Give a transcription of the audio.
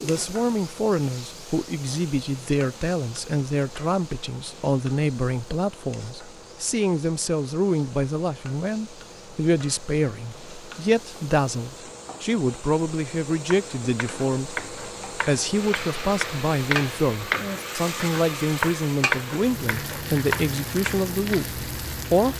The swarming foreigners who exhibited their talents and their trumpetings on the neighboring platforms, seeing themselves ruined by the laughing man, were despairing, yet dazzled. She would probably have rejected the deformed, as he would have passed by the infirm, something like the imprisonment of Gwynplaine and the execution of the wolf, or